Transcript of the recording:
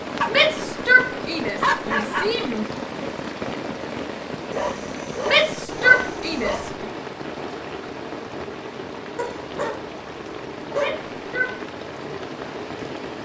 Mr. Penis, you seem... Mr. Penis.